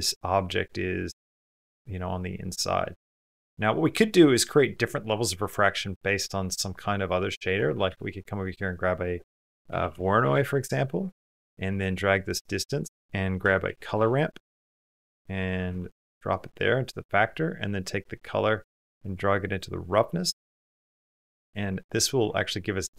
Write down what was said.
this object is, you know, on the inside. Now what we could do is create different levels of refraction based on some kind of other shader. Like we could come over here and grab a Voronoi, for example, and then drag this distance and grab a color ramp and drop it there into the factor, and then take the color and drag it into the roughness. And this will actually give us